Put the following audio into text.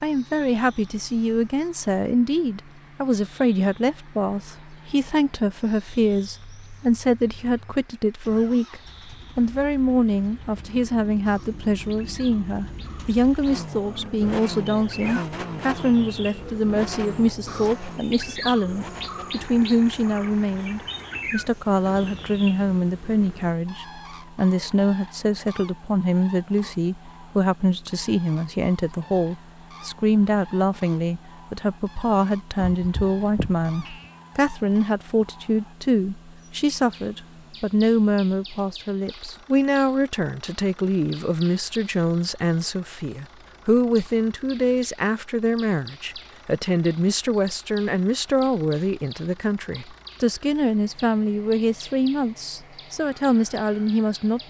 "I am very happy to see you again, sir, indeed. I was afraid you had left Bath." He thanked her for her fears, and said that he had quitted it for a week, on the very morning after his having had the pleasure of seeing her. The younger Miss Thorpes being also dancing, Catherine was left to the mercy of Mrs. Thorpe and Mrs. Allen, between whom she now remained. Mr. Carlyle had driven home in the pony carriage, and the snow had so settled upon him that Lucy, who happened to see him as he entered the hall, screamed out laughingly that her papa had turned into a white man. Catherine had fortitude too. She suffered, but no murmur passed her lips. We now return to take leave of Mr. Jones and Sophia, who, within 2 days after their marriage, attended Mr. Western and Mr. Allworthy into the country. Mr. Skinner and his family were here 3 months, so I tell Mr. Allen he must not